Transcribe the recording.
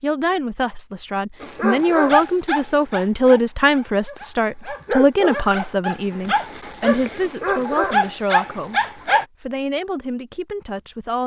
You'll dine with us, Lestrade, and then you are welcome to the sofa until it is time for us to start to look in upon us of an evening." And his visits were welcome to Sherlock Holmes, for they enabled him to keep in touch with all